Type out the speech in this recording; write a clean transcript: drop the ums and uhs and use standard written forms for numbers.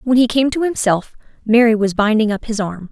When he came to himself, Mary was binding up his arm.